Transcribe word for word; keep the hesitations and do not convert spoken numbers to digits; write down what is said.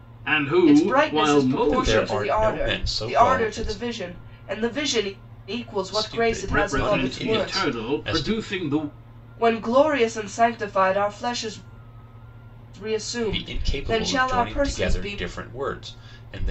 And who, its brightness while is proportional to the ardor, no so the ardor to the vision, and the vision equals what Stupid. grace it has above its works. Eternal, producing the... When glorious and sanctified our flesh is reassumed, be then shall our persons be different words.